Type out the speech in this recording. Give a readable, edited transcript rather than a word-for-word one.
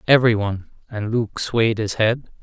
Everyone. And Luke swayed his head.